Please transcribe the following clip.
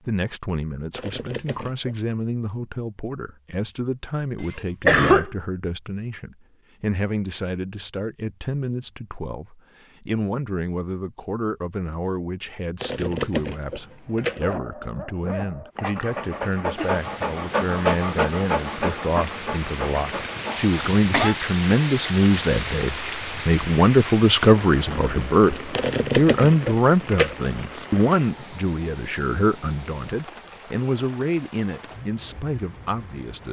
The next 20 minutes were spent in cross-examining the hotel porter as to the time it would take to drive to her destination, and having decided to start at 10 minutes to 12, in wondering whether the quarter of an hour which had still to elapse would ever come to an end. The detective turned his back while the fair man got in and pushed off into the lot. She was going to hear tremendous news that day, make wonderful discoveries about her birth, hear undreamt of things. One, Juliet assured her, undaunted, and was arrayed in it in spite of obvious